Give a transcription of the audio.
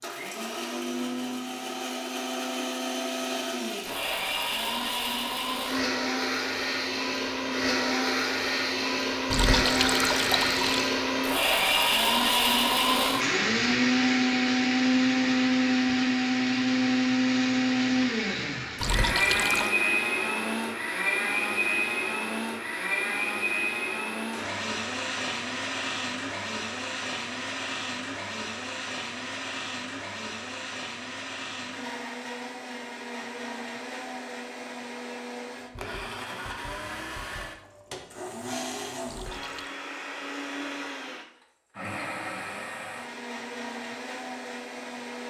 (no speech)